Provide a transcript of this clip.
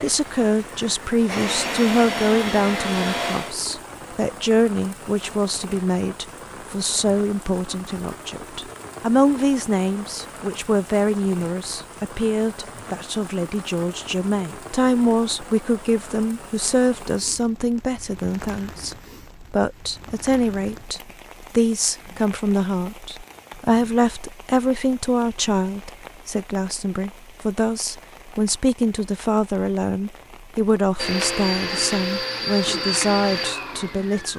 This occurred just previous to her going down to Manor Cross, that journey which was to be made for so important an object. Among these names, which were very numerous, appeared that of Lady George Germain. Time was we could give them who served us something better than thanks, but at any rate, these come from the heart. I have left everything to our child, said Glastonbury, for thus, when speaking to the father alone, he would often style the son, when she desired to belittle